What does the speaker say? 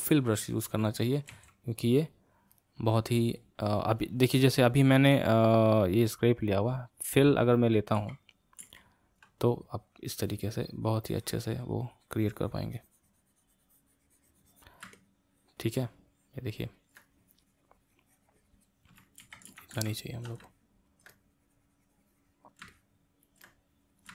Fill brush use करना चाहिए, क्योंकि ये बहुत ही अभी देखिए जैसे अभी मैंने ये स्क्रैप लिया हुआ, फिल अगर मैं लेता हूँ तो आप इस तरीके से बहुत ही अच्छे से वो क्रिएट कर पाएंगे। ठीक है, ये देखिए इतना नहीं चाहिए हम लोग को।